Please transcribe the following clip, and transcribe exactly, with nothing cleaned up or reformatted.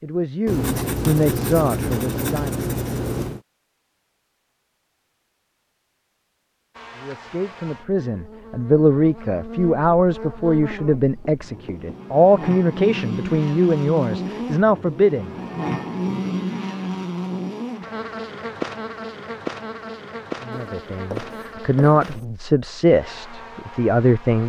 It was you who made Zod for this diamond. You escaped from the prison at Villarica a few hours before you should have been executed. All communication between you and yours is now forbidden. Another thing could not subsist if the other thing